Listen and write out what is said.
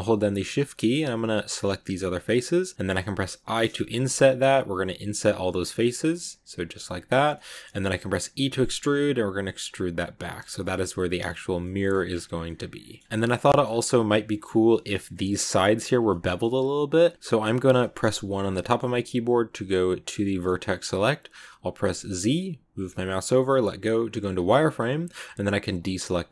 I'll hold down the Shift key and I'm going to select these other faces, and then I can press I to inset that. We're going to inset all those faces. So just like that. And then I can press E to extrude, and we're going to extrude that back. So that is where the actual mirror is going to be. And then I thought it also might be cool if these sides here were beveled a little bit. So I'm going to press 1 on the top of my keyboard to go to the vertex select. I'll press Z, move my mouse over, let go to go into wireframe, and then I can deselect